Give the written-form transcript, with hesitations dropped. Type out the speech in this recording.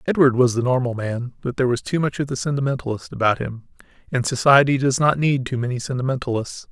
Edward was the normal man, but there was too much of the sentimentalist about him, and society does not need too many sentimentalists.